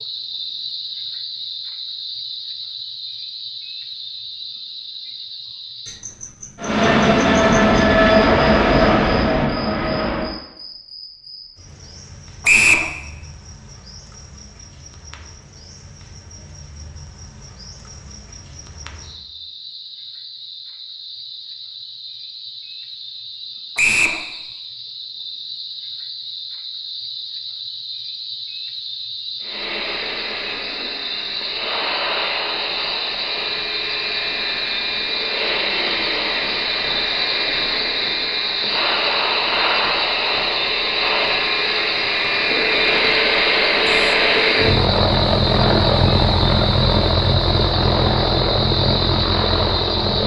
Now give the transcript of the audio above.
(no speech)